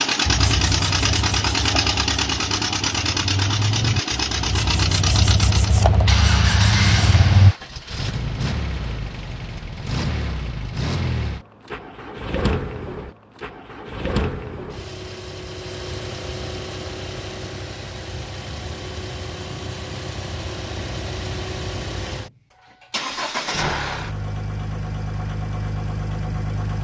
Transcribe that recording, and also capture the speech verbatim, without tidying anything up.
(no speech)